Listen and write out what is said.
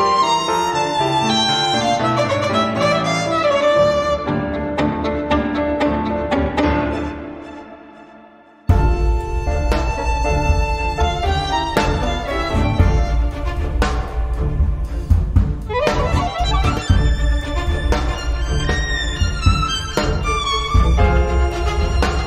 (no speech)